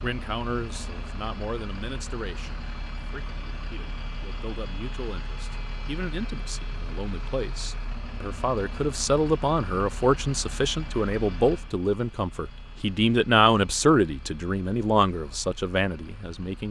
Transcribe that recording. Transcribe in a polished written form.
encounters of not more than a minute's duration, frequently repeated, will build up mutual interest, even an intimacy in a lonely place. Her father could have settled upon her a fortune sufficient to enable both to live in comfort. He deemed it now an absurdity to dream any longer of such a vanity as making